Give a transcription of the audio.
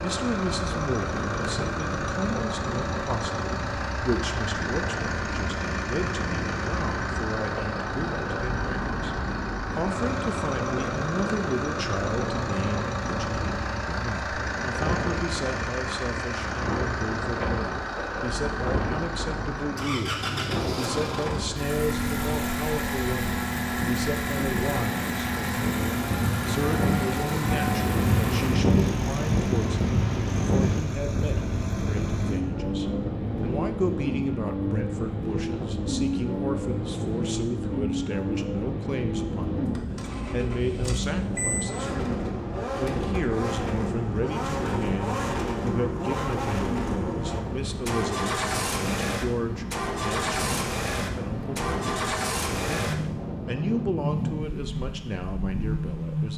Mr. and Mrs. Morgan consented to come on to the party, which Mr. Wadsworth had just read to me now for I am good and read, offering to find me another little child to name Bridget. I found her beset by selfish and ungrateful blood, beset by unacceptable rules, beset by the snares of the more powerful woman, beset by the wiles of her. Certainly it was only natural that she should incline towards him, for he had many great advantages. And why go beating about Brentford bushes, seeking orphans, forsooth, who had established no claims upon them, and made no sacrifices for them, when here was an orphan ready to remain, who had given it to him, Miss Elizabeth, George, and Uncle Francis. And you belong to it as much now, my dear Bella, as